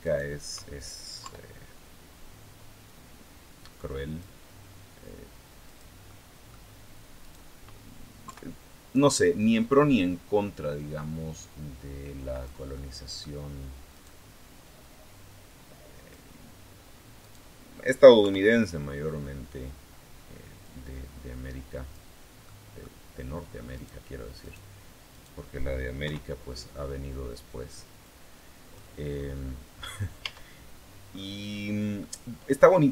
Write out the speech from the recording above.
política es cruel. No sé, ni en pro ni en contra, digamos, de la colonización estadounidense mayormente de América, de Norteamérica quiero decir, porque la de América pues ha venido después. Y está bonito